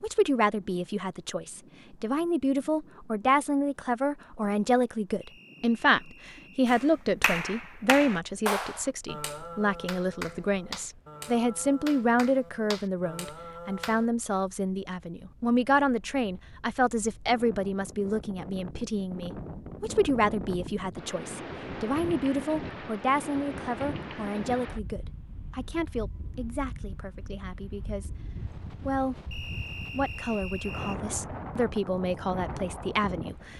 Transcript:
Which would you rather be if you had the choice? Divinely beautiful, or dazzlingly clever, or angelically good? In fact, he had looked at 20 very much as he looked at 60, lacking a little of the greyness. They had simply rounded a curve in the road and found themselves in the avenue. When we got on the train, I felt as if everybody must be looking at me and pitying me. Which would you rather be if you had the choice? Divinely beautiful, or dazzlingly clever, or angelically good? I can't feel exactly perfectly happy because, well, what color would you call this? Other people may call that place the avenue.